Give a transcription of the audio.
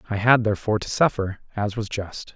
I had therefore to suffer, as was just.